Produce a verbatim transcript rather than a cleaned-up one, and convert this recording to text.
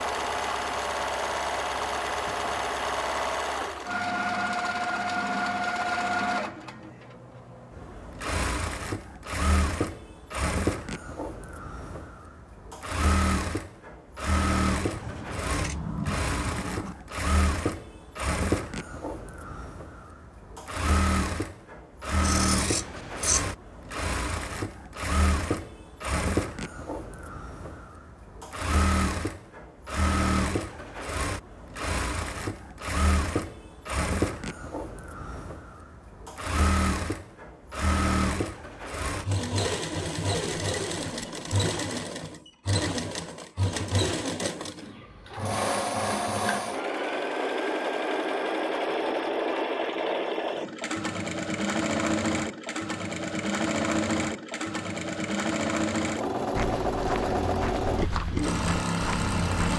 (no speech)